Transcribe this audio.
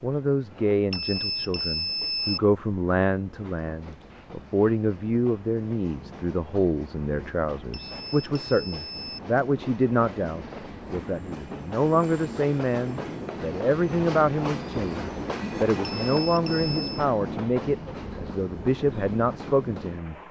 One of those gay and gentle children who go from land to land, affording a view of their needs through the holes in their trousers. Which was certain, that which he did not doubt, was that he was no longer the same man, that everything about him was changed, that it was no longer in his power to make it as though the bishop had not spoken to him,